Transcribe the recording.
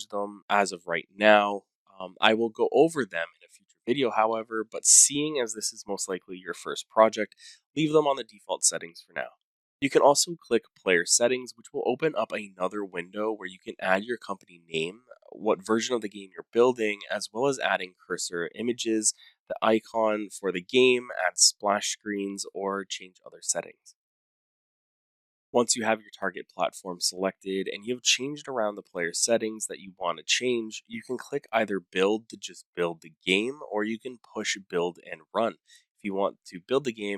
them as of right now. I will go over them in a future video, however, but seeing as this is most likely your first project, leave them on the default settings for now. You can also click Player Settings, which will open up another window where you can add your company name, what version of the game you're building, as well as adding cursor images, the icon for the game, add splash screens, or change other settings. Once you have your target platform selected and you've changed around the player settings that you want to change, you can click either Build to just build the game, or you can push Build and Run. If you want to build the game,